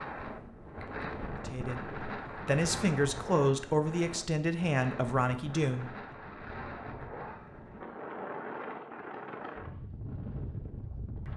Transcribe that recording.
Then his fingers closed over the extended hand of Ronicky-Doon.